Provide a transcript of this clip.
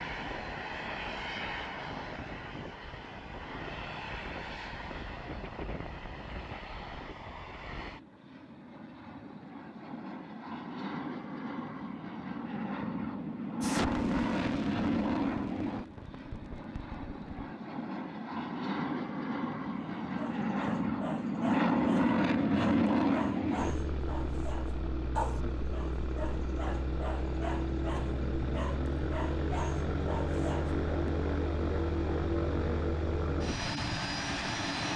(no speech)